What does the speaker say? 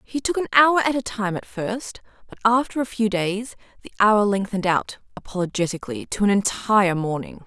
He took an hour at a time at first, but after a few days, the hour lengthened out, apologetically, to an entire morning.